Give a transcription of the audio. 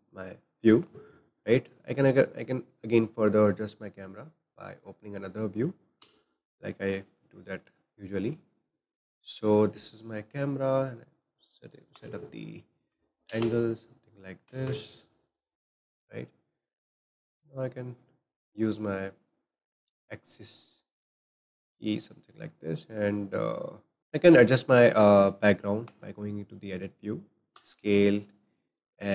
my view, right? I can again further adjust my camera by opening another view like I do that usually. So this is my camera, and I set up the angle, something like this, right? Now I can use my axis key, something like this, and I can adjust my background by going into the edit view, scale,